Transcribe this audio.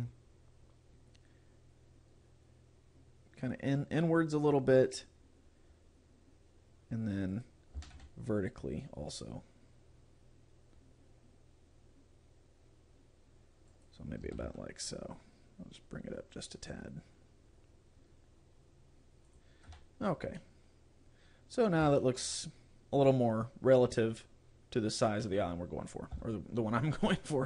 kind of inwards a little bit, and then vertically also. So maybe about like so. I'll just bring it up just a tad. Okay. So now that looks a little more relative to the size of the island we're going for, or the one I'm going for.